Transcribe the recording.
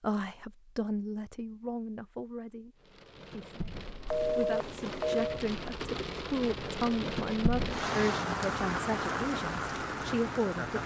"I have done Letty wrong enough already," he said, "without subjecting her to the cruel tongue of my mother." Urged to such on such occasions, she afforded the